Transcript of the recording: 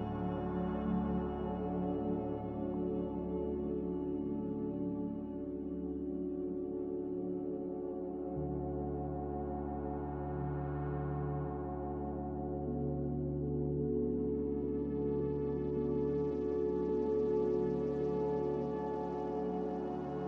(no speech)